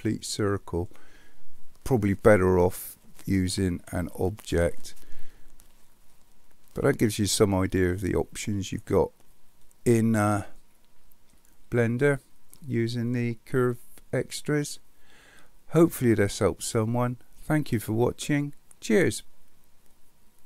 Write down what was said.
complete circle. Probably better off using an object, but that gives you some idea of the options you've got in Blender using the curve extras. Hopefully this helps someone. Thank you for watching. Cheers.